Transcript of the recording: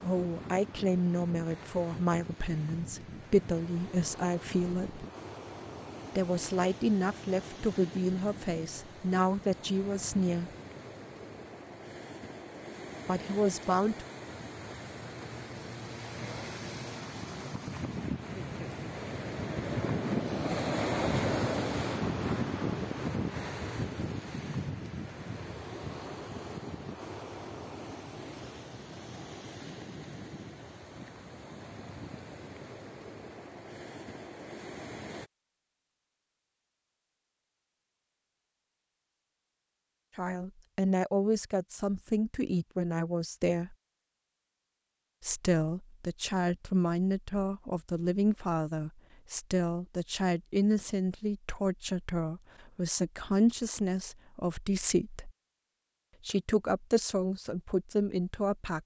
Oh, I claim no merit for my repentance, bitterly as I feel it. There was light enough left to reveal her face, now that she was near. But he was bound. Child, and I always got something to eat when I was there. Still, the child reminded her of the living father. Still, the child innocently tortured her with the consciousness of deceit. She took up the songs and put them into a pack.